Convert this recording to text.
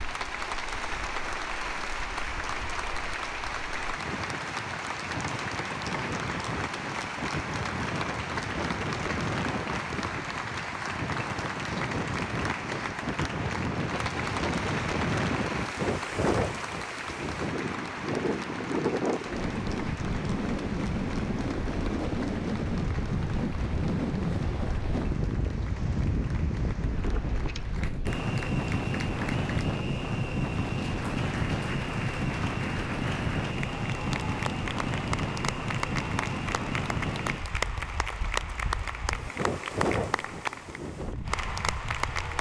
(no speech)